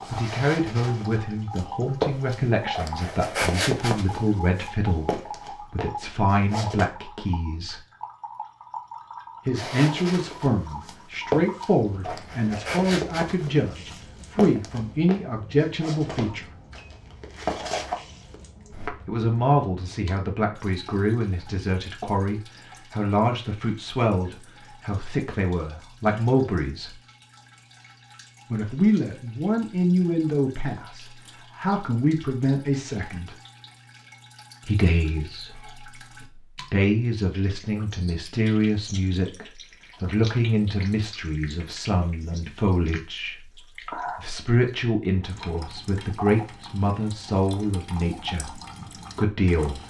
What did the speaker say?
and he carried home with him the haunting recollections of that beautiful little red fiddle with its fine black keys. His answer was firm, straightforward, and as far as I could judge, free from any objectionable feature. It was a marvel to see how the blackberries grew in this deserted quarry, how large the fruit swelled, how thick they were, like mulberries. But if we let one innuendo pass, how can we prevent a second? He gazed. Days of listening to mysterious music, of looking into mysteries of sun and foliage, of spiritual intercourse with the great mother soul of nature. Good deal.